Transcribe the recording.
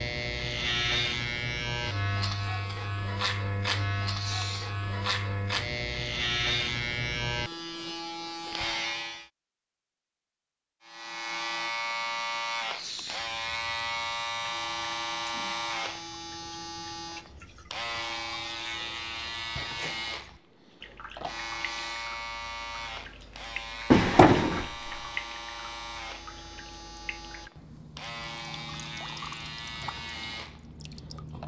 (no speech)